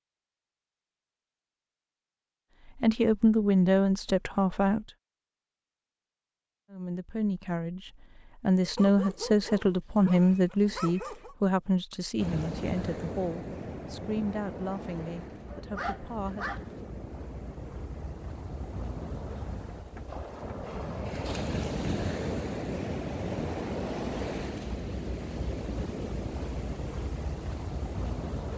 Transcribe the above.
And he opened the window and stepped half out. Home in the pony carriage, and the snow had so settled upon him that Lucy, who happened to see him as he entered the hall, screamed out laughingly that her papa had